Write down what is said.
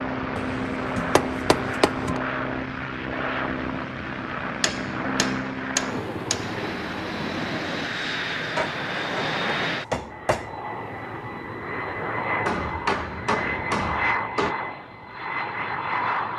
(no speech)